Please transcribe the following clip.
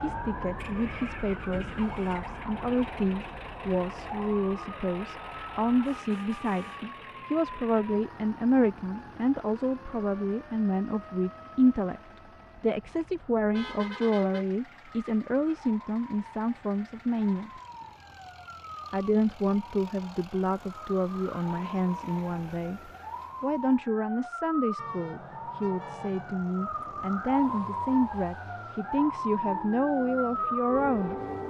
His ticket, with his papers and gloves and other things, was, we will suppose, on the seat beside him. He was probably an American and also probably a man of weak intellect. The excessive wearing of jewelry is an early symptom in some forms of mania. I didn't want to have the blood of 2 of you on my hands in one day. Why don't you run a Sunday school? He would say to me, and then in the same breath, he thinks you have no will of your own.